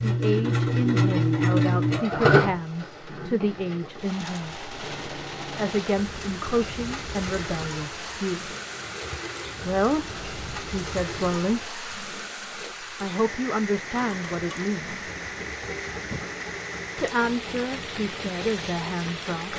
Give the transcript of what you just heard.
The aged in pain held out secret hands to the aged in her, as against encroaching and rebellious youth. "Well," he said slowly, "I hope you understand what it means." "To answer," she said as their hands dropped,